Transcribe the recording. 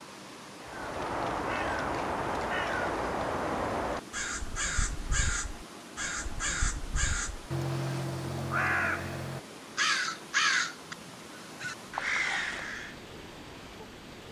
(no speech)